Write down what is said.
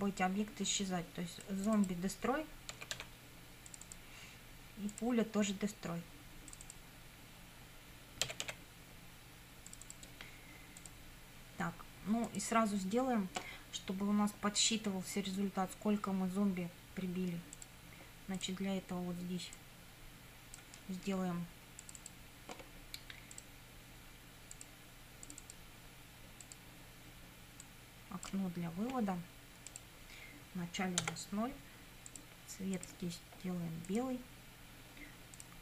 эти объекты исчезать. То есть зомби дестрой и пуля тоже дестрой. Так, ну и сразу сделаем, чтобы у нас подсчитывался результат, сколько мы зомби прибили. Значит, для этого вот здесь сделаем окно для вывода. Вначале у нас 0. Цвет здесь делаем белый.